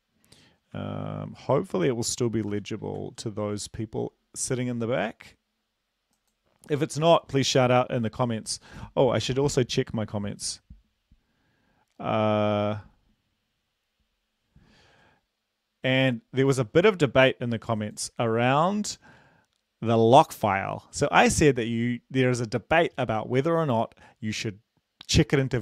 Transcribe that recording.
Hopefully it will still be legible to those people sitting in the back. If it's not, please shout out in the comments. Oh, I should also check my comments. And there was a bit of debate in the comments around the lock file. So I said that there is a debate about whether or not you should check it into